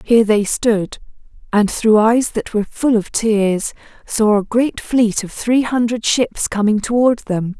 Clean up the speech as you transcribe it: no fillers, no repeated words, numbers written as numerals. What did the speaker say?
Here they stood, and through eyes that were full of tears, saw a great fleet of 300 ships coming toward them.